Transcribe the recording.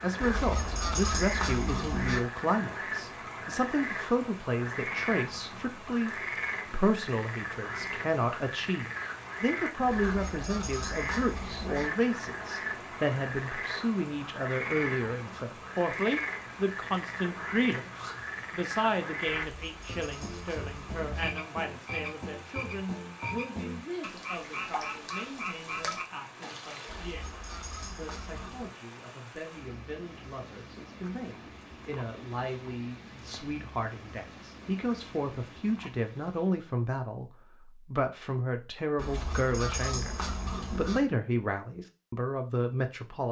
As a result, this rescue is a real climax, something the photoplays that trace strictly personal hatreds cannot achieve. They were probably representatives of groups or races that had been pursuing each other earlier in the film. Fourthly, the constant greeters. Beside the gain of 8 shillings sterling per annum by the sale of their children, were they rid of the charge of maintaining them after the first year. The psychology of a bevy of village lovers is conveyed in a lively, sweethearting dance. He goes forth a fugitive not only from battle, but from her terrible girlish anger. But later he rallies a member of the Metropolitan